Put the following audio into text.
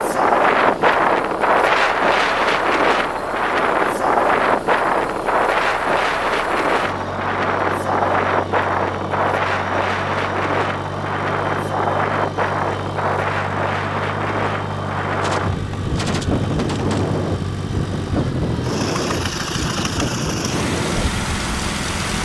(no speech)